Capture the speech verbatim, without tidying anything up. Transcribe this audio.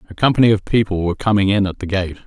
A company of people were coming in at the gate.